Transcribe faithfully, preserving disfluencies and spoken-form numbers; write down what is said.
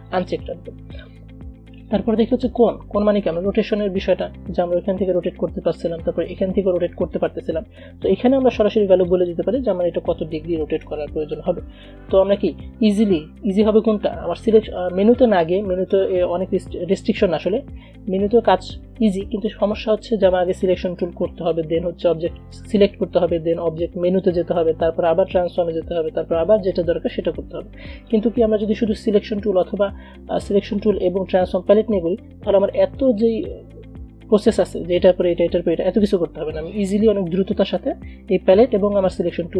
Uncheck রাখবেন। তারপর দেখতে হচ্ছে কোণ, কোণ মানে কি আমরা রোটেশনের বিষয়টা, যে আমরা এখান থেকে রোটেট করতে পারছিলাম, তারপর এখান থেকে রোটেট করতে পারতেছিলাম। তো এখানে আমরা সরাসরি ভ্যালু বলে দিতে পারি যে আমার এটা কত ডিগ্রি রোটেট করার প্রয়োজন হবে। তো আমরা কি ইজিলি ইজি হবে কোনটা, আমার সিলেক্ট মেনুতে না গিয়ে, মেনুতে অনেক রেস্ট্রিকশন আসলে, মেনুতে কাজ ইজি, কিন্তু সমস্যা হচ্ছে যে আমার আগে সিলেকশন টুল করতে হবে, দেন হচ্ছে অবজেক্ট সিলেক্ট করতে হবে, দেন অবজেক্ট মেনুতে যেতে হবে, তারপর আবার ট্রান্সফর্মে যেতে হবে, তারপর আবার যেটা দরকার সেটা করতে হবে। কিন্তু কি আমরা যদি শুধু সিলেকশন টুল অথবা সিলেকশন টুল এবং ট্রান্সফর্ম প্যালেট নিয়ে করি, তাহলে আমার এত যেই প্রসেস আছে যে এটার পরে এটা এটার পরে এটা এত কিছু করতে হবে না, আমি ইজিলি অনেক দ্রুততার সাথে এই প্যালেট এবং আমার সিলেকশন টুল